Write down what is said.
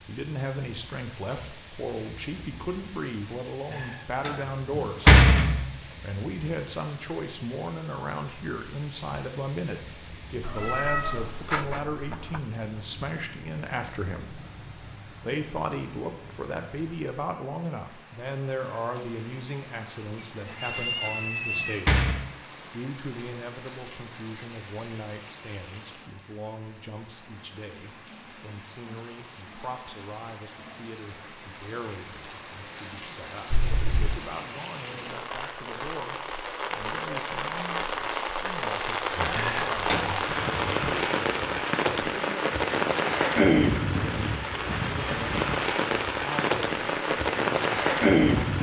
He didn't have any strength left. Poor old chief, he couldn't breathe, let alone batter down doors. And we'd had some choice morning around here inside of a minute if the lads of Hook and Ladder 18 hadn't smashed in after him. They thought he'd looked for that baby about long enough. Then there are the amusing accidents that happen on the stage. Due to the inevitable confusion of one-night stands with long jumps each day, when scenery and props arrive at the theater barely to be set up. It's about gone when we got back to the door, and then we found a screen like it's